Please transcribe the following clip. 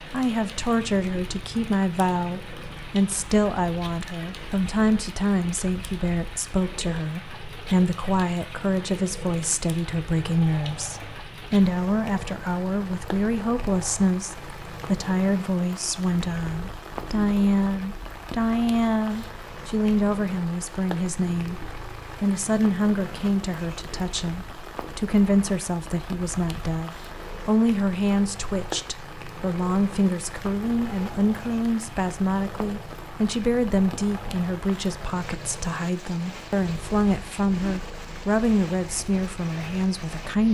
I have tortured her to keep my vow, and still I want her. From time to time, St. Hubert spoke to her, and the quiet courage of his voice steadied her breaking nerves. And hour after hour, with weary hopelessness, the tired voice went on. Diane, Diane. She leaned over him, whispering his name, and a sudden hunger came to her to touch him, to convince herself that he was not dead. Only her hands twitched, her long fingers curling and uncurling spasmodically, and she buried them deep in her breeches pockets to hide them, and flung it from her, rubbing the red smear from her hands with a kind